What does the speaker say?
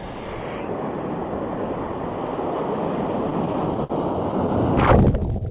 (no speech)